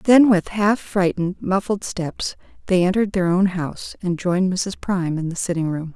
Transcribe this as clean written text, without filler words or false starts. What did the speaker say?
Then with half-frightened, muffled steps, they entered their own house and joined Mrs. Prime in the sitting-room.